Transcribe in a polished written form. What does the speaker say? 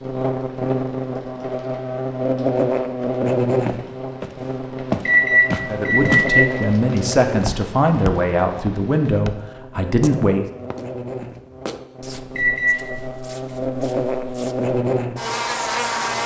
It wouldn't take them many seconds to find their way out through the window. I didn't wait.